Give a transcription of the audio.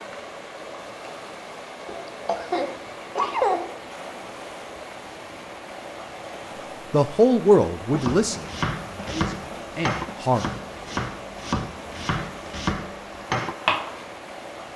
The whole world would listen and harm.